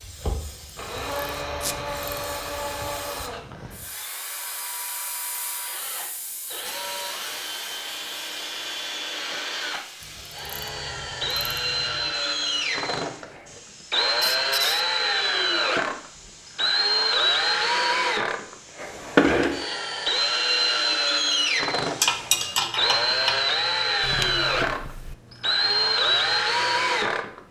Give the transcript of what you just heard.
(no speech)